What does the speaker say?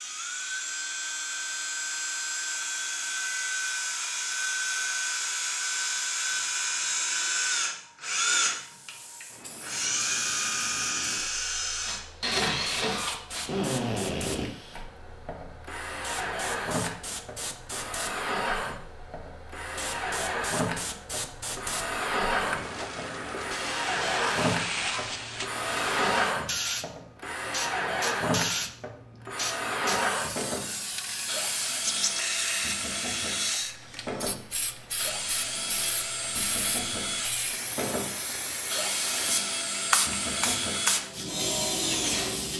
(no speech)